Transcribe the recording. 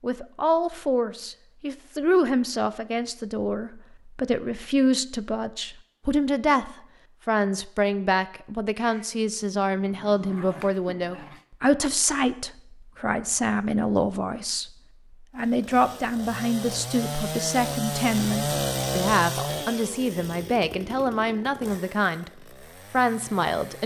With all force, he threw himself against the door, but it refused to budge. "Put him to death!" Franz sprang back, but the Count seized his arm and held him before the window. "Out of sight!" cried Sam in a low voice, and they dropped down behind the stoop of the second tenement. "They have. Undeceive him, I beg, and tell him I am nothing of the kind." Franz smiled